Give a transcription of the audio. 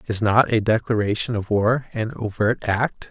Is not a declaration of war an overt act?